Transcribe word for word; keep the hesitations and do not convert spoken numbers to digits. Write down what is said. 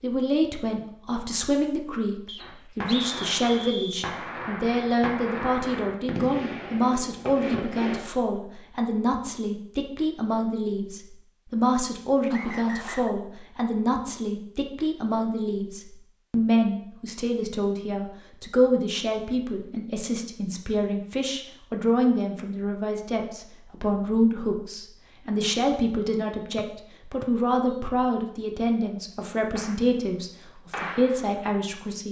They were late when, after swimming the creek, they reached the shell village, and there learned that the party had already gone. The mast had already begun to fall, and the nuts lay thickly among the leaves. The mast had already begun to fall, and the nuts lay thickly among the leaves. The men whose tale is told here to go with the Shell People and assist in spearing fish or drawing them from the river's depths upon rude hooks. And the Shell People did not object, but were rather proud of the attendance of representatives of the hillside aristocracy.